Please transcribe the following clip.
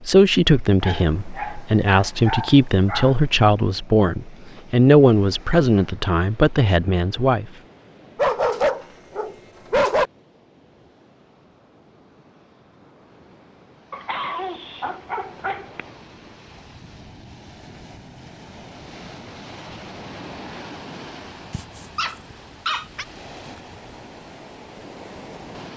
So she took them to him, and asked him to keep them till her child was born, and no one was present at the time but the headman's wife.